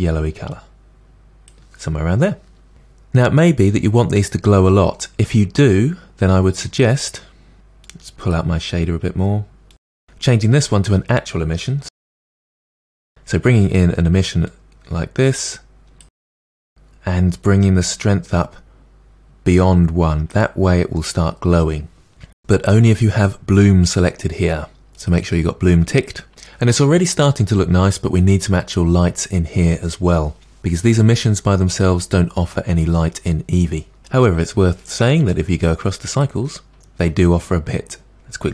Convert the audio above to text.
yellowy colour. Somewhere around there. Now it may be that you want these to glow a lot. If you do, then I would suggest, let's pull out my shader a bit more, changing this one to an actual emission. So bringing in an emission like this, and bringing the strength up beyond 1. That way it will start glowing. But only if you have bloom selected here. So make sure you've got bloom ticked. And it's already starting to look nice, but we need some actual lights in here as well, because these emissions by themselves don't offer any light in Eevee. However, it's worth saying that if you go across the cycles, they do offer a bit. Let's quickly